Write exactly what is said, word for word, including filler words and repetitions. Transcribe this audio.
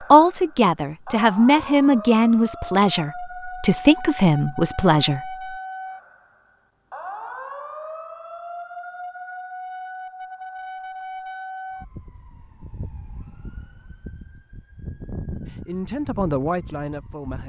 Altogether, to have met him again was pleasure. To think of him was pleasure. Intent upon the white line up for my